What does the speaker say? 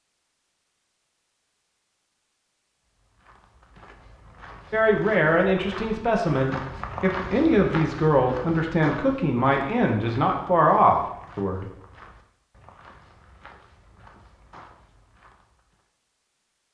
Very rare and interesting specimen. If any of these girls understand cooking, my end is not far off.